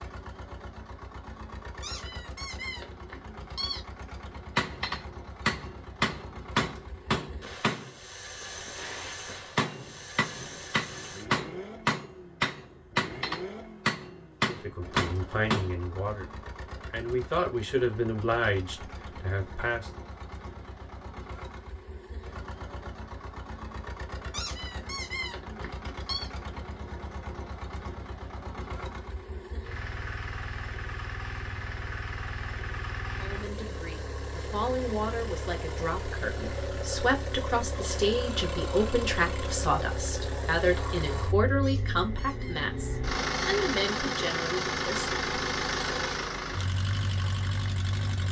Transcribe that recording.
Difficulty in finding any water, and we thought we should have been obliged to have passed. Falling water was like a drop curtain, swept across the stage of the open tract of sawdust, gathered in an orderly, compact mass, and the men could generally be listening.